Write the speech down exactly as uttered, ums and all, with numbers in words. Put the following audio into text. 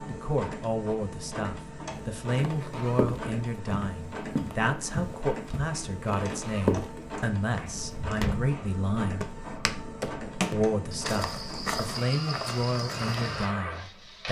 The court all wore the stuff, the flame of royal anger dying. That's how court plaster got its name, unless I'm greatly lying. Wore the stuff, the flame of royal anger dying.